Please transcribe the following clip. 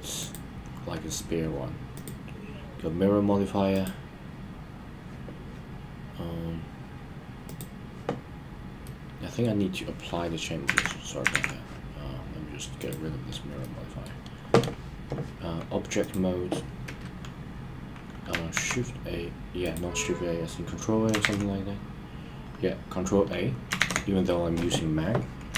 like a spare one. Got mirror modifier. I think I need to apply the changes. Sorry about that. Let me just get rid of this mirror modifier. Object mode. Shift A. Yeah, not Shift A. I think Control A or something like that. Yeah, Control A. Even though I'm using Mac,